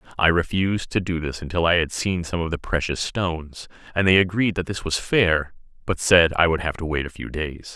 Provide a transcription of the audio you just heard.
I refused to do this until I had seen some of the precious stones, and they agreed that this was fair, but said I would have to wait a few days.